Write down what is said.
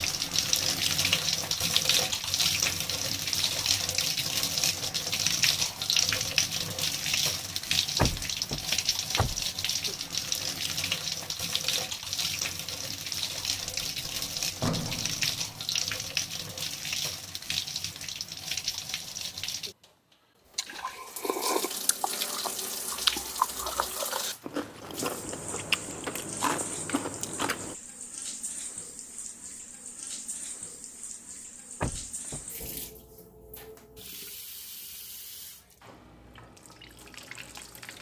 (no speech)